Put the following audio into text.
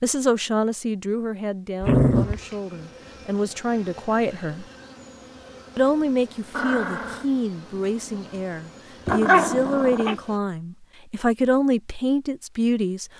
Mrs. O'Shaughnessy drew her head down upon her shoulder and was trying to quiet her. It would only make you feel the keen, bracing air, the exhilarating climb. If I could only paint its beauties